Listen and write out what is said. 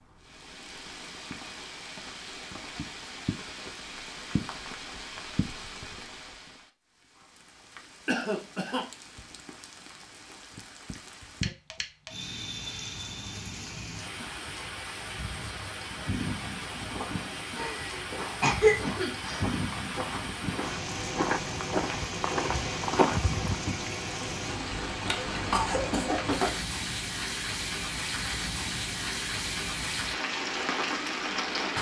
(no speech)